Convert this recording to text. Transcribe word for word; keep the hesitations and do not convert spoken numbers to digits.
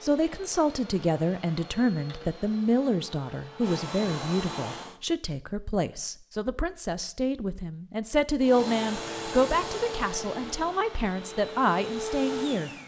So they consulted together and determined that the miller's daughter, who was very beautiful, should take her place. So the princess stayed with him and said to the old man, "Go back to the castle and tell my parents that I am staying here."